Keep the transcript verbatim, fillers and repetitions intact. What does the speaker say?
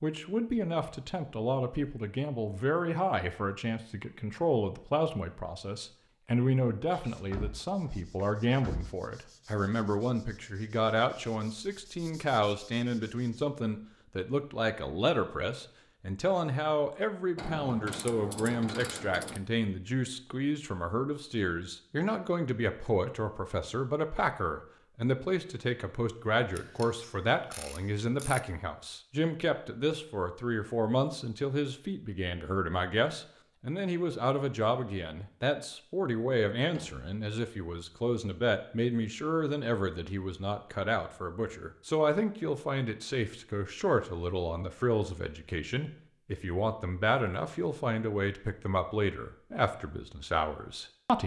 which would be enough to tempt a lot of people to gamble very high for a chance to get control of the plasmoid process, and we know definitely that some people are gambling for it. I remember one picture he got out showing sixteen cows standing between something that looked like a letterpress and telling how every pound or so of Graham's extract contained the juice squeezed from a herd of steers. You're not going to be a poet or professor, but a packer, and the place to take a postgraduate course for that calling is in the packing house. Jim kept at this for three or four months until his feet began to hurt him, I guess, and then he was out of a job again. That sporty way of answering, as if he was closing a bet, made me surer than ever that he was not cut out for a butcher. So I think you'll find it safe to go short a little on the frills of education. If you want them bad enough, you'll find a way to pick them up later, after business hours.